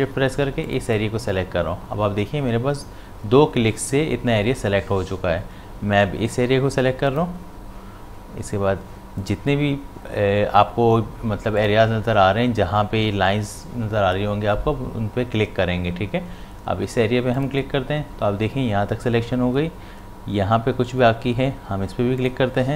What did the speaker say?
Shift press करके इस area को सेलेक्ट कर रहा हूँ। अब आप देखिए मेरे पास 2 क्लिक से इतना एरिया सेलेक्ट हो चुका है। मैं अब इस एरिया को सेलेक्ट कर रहा हूँ। इसके बाद जितने भी आपको मतलब एरियाज़ नज़र आ रहे हैं जहाँ पे लाइंस नज़र आ रही होंगी आपको, उन पर क्लिक करेंगे, ठीक है। अब इस एरिया पे हम क्लिक करते हैं तो आप देखें यहाँ तक सिलेक्शन हो गई। यहाँ पे कुछ बाकी है, हम इस पर भी क्लिक करते हैं।